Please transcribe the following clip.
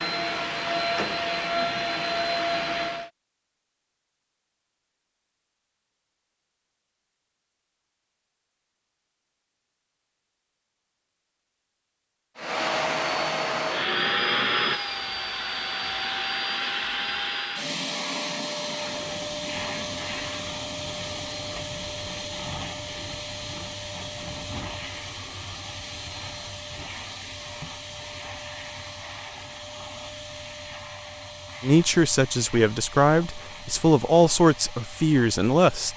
Nature such as we have described is full of all sorts of fears and lusts.